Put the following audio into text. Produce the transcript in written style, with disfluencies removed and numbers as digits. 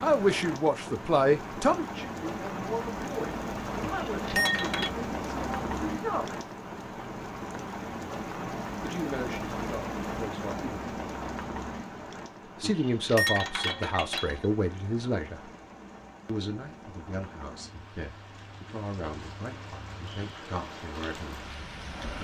I wish you'd watch the play. Told you we had more than boy. I would have no. Did you know she's got Seating himself opposite the housebreaker waited his leisure. It was a night for the Well House in Fifth to draw around the bright park and take the top they were at home.